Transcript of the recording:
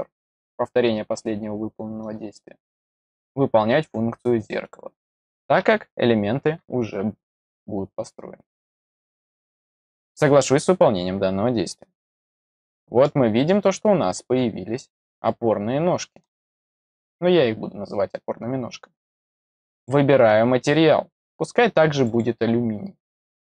повторение последнего выполненного действия, выполнять функцию зеркала, так как элементы уже будут построены. Соглашусь с выполнением данного действия. Вот мы видим то, что у нас появились опорные ножки. Но я их буду называть опорными ножками. Выбираю материал. Пускай также будет алюминий.